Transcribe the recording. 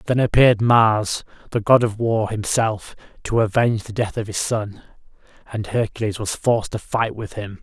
Then appeared Mars, the god of war himself, to avenge the death of his son, and Hercules was forced to fight with him.